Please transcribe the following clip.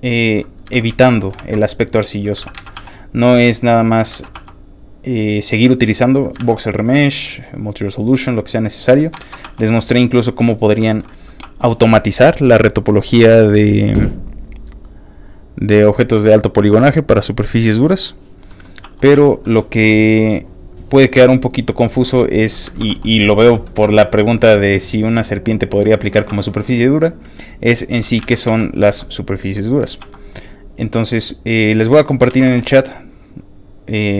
evitando el aspecto arcilloso. No es nada más seguir utilizando Voxel Remesh, Multi-Resolution, lo que sea necesario. Les mostré incluso cómo podrían automatizar la retopología de objetos de alto poligonaje para superficies duras. Pero lo que puede quedar un poquito confuso es, y lo veo por la pregunta de si una serpiente podría aplicar como superficie dura, es en sí qué son las superficies duras. Entonces les voy a compartir en el chat